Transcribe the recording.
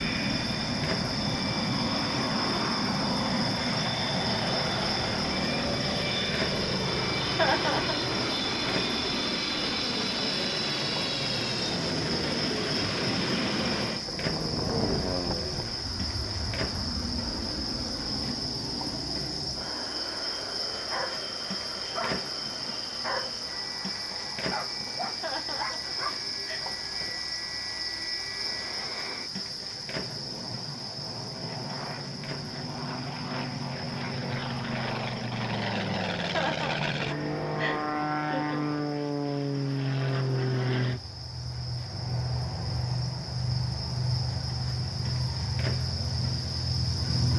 (no speech)